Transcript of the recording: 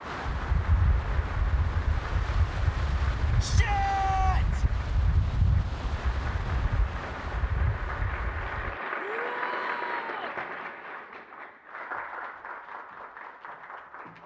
(no speech)